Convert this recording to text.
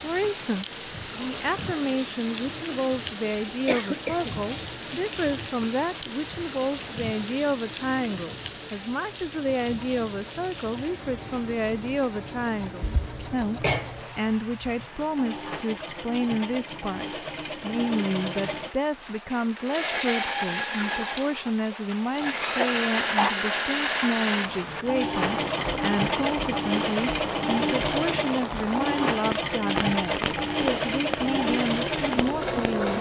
For instance, the affirmation which involves the idea of a circle differs from that which involves the idea of a triangle, as much as the idea of a circle differs from the idea of a triangle. Note, and which I promised to explain in this part, namely, that death becomes less hurtful in proportion as the mind's area and distinct knowledge is greater, and, consequently, in proportion as the mind loves God more. Yet this may be understood more clearly